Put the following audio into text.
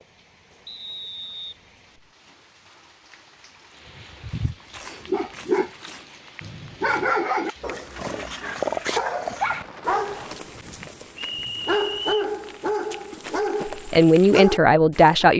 And when you enter, I will dash out